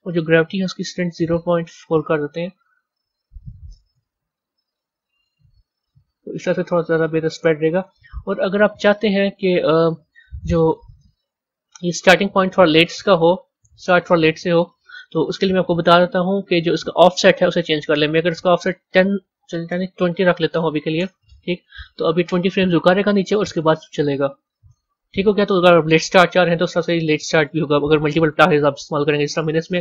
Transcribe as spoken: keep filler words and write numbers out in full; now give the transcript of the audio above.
और जो ग्रेविटी है उसकी स्ट्रेंथ ज़ीरो पॉइंट फोर कर देते हैं। तो इस तरह से थोड़ा ज़्यादा बेहतर स्प्रेड रहेगा। और अगर आप चाहते हैं कि जो ये स्टार्टिंग पॉइंट थोड़ा लेट्स का हो, स्टार्ट थोड़ा लेट से हो, तो उसके लिए मैं आपको बता देता हूँ कि जो इसका ऑफसेट है उसे चेंज कर ले। मैं अगर इसका ऑफसेट टेन ट्वेंटी रख लेता हूँ अभी के लिए, ठीक, तो अभी ट्वेंटी फ्रेम्स रुका रहेगा नीचे और उसके बाद चलेगा, ठीक हो गया। तो अगर लेट स्टार्ट चाह रहे हैं तो उसका सही लेट स्टार्ट भी होगा अगर मल्टीपल टास्क आप इस्तेमाल करेंगे। इस तरह मैंने इसमें